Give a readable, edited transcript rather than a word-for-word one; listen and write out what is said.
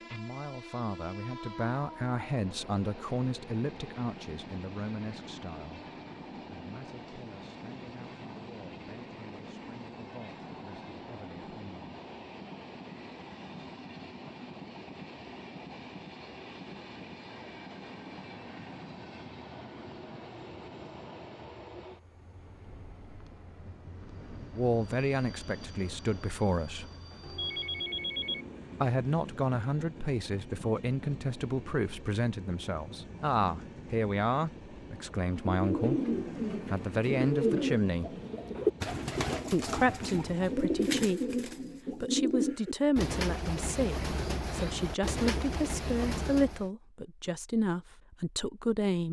A mile farther, we had to bow our heads under corniced elliptic arches in the Romanesque style. A massive pillars standing out from the wall bent under the spring of the vault that rested heavily upon them. The wall very unexpectedly stood before us. I had not gone 100 paces before incontestable proofs presented themselves. "Ah, here we are," exclaimed my uncle, "at the very end of the chimney." It crept into her pretty cheek, but she was determined to let them see, so she just lifted her skirt a little, but just enough, and took good aim.